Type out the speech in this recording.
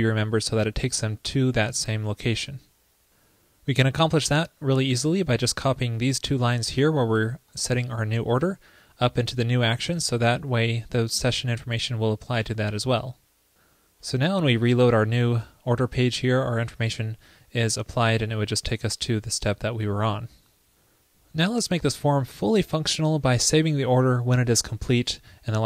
remember so that it takes them to that same location. We can accomplish that really easily by just copying these two lines here where we're setting our new order up into the new action, so that way the session information will apply to that as well. So now when we reload our new order page here, our information is applied and it would just take us to the step that we were on. Now let's make this form fully functional by saving the order when it is complete and